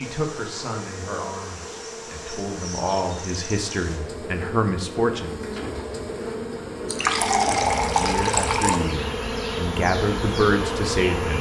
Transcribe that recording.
She took her son in her arms and told him all his history and her misfortunes. Year after year, and gathered the birds to save him.